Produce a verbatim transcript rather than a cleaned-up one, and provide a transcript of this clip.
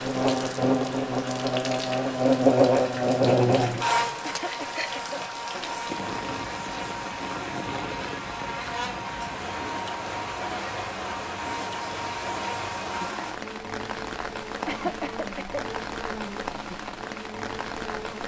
(no speech)